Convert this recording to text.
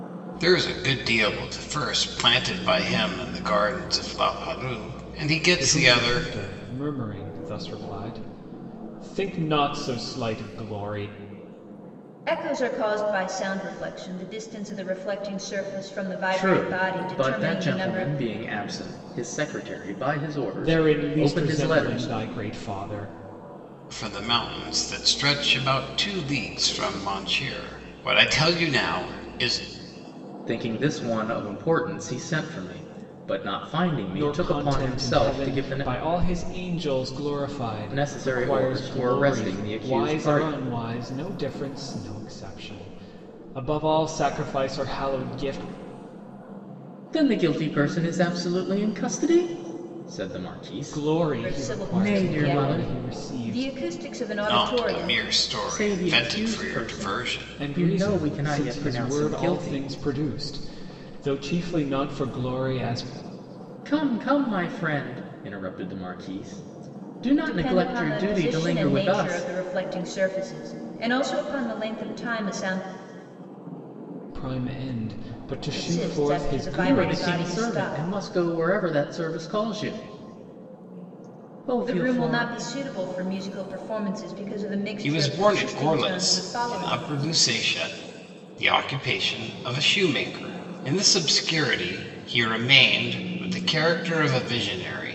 There is a good deal of the first planted by him in the gardens of La Palu, and he gets the other. Victor, murmuring, thus replied, "Think not so slight of glory." Echoes are caused by sound reflection, the distance of the reflecting surface from the vibrating body determining but that gentleman being absent, his secretary, by his orders, therein least opened his letters thy great father. For the mountains that stretch about 2 leagues from Monsieur. What I tell you now is... Thinking this one of importance, he sent for me, but not finding me, took upon himself to give the by all his angels glorified necessary orders for arresting the accused wise party. Or unwise, no difference, no exception. Above all sacrifice or hallowed gift. Then the guilty person is absolutely in custody? Said the Marquise. Glory, nay, dear mother. The acoustics of an auditorium. Not a mere story invented for your diversion. And you know we cannot yet pronounce him guilty. All things produced, though chiefly not for glory as... Come, my friend, interrupted the Marquise. Do not neglect your duty to linger with us. Of the reflecting surfaces, and also upon the length of time a sound... Prime end, but to shoot forth his glory. You are the king's servant, and must go wherever that service calls you. The room will not be suitable for musical performances because of the mixture. He was born at Gorlitz, in Upper Lusatia, the occupation of a shoemaker. In this obscurity, he remained with the character of a visionary.